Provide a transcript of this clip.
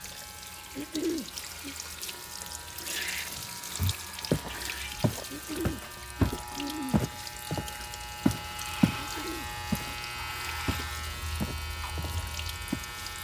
(no speech)